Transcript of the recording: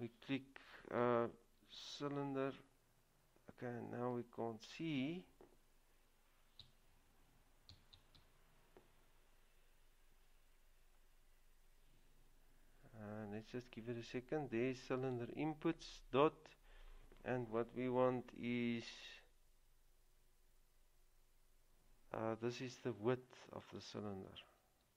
we click cylinder. Okay, now we can't see. Let's just give it a second. There's cylinder inputs dot, and what we want is this is the width of the cylinder.